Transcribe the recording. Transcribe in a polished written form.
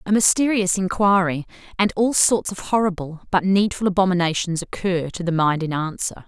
A mysterious inquiry, and all sorts of horrible but needful abominations occur to the mind in answer.